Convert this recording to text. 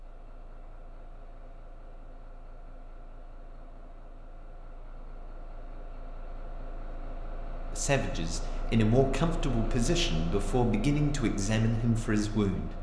Savages in a more comfortable position before beginning to examine him for his wound.